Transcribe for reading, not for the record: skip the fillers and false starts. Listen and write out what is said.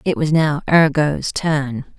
It was now Ergo's turn.